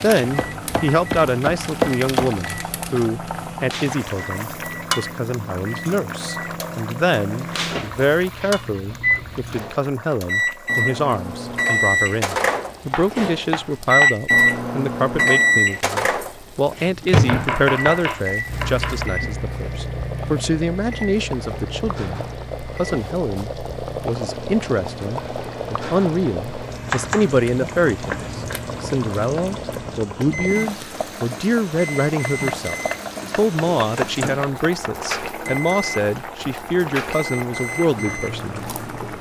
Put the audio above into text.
Then, he helped out a nice-looking young woman who, Aunt Izzy told him, was Cousin Hiram's nurse, and then, very carefully, lifted Cousin Helen in his arms and brought her in. The broken dishes were piled up, and the carpet made clean again, while Aunt Izzy prepared another tray just as nice as the first. For to the imaginations of the children, Cousin Helen was as interesting and unreal as anybody in the fairy tales. Cinderella, or Bluebeard, or dear Red Riding Hood herself. Told Ma that she had on bracelets, and Ma said she feared your cousin was a worldly person.